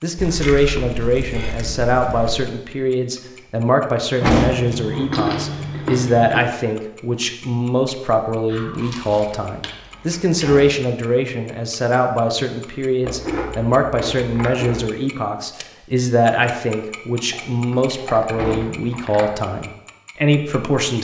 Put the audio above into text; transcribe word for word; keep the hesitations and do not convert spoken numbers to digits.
This consideration of duration, as set out by certain periods and marked by certain measures or epochs, is that, I think, which most properly we call time. This consideration of duration, as set out by certain periods and marked by certain measures or epochs, is that, I think, which most properly we call time. Any proportion